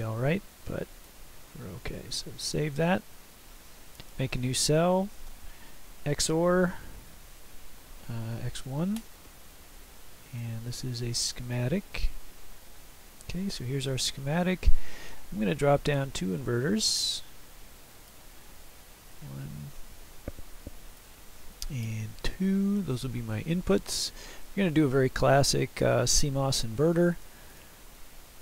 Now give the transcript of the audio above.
Alright, but we're okay. So save that. Make a new cell. XOR X1. And this is a schematic. Okay, so here's our schematic. I'm going to drop down 2 inverters. 1 and 2. Those will be my inputs. We're going to do a very classic CMOS inverter.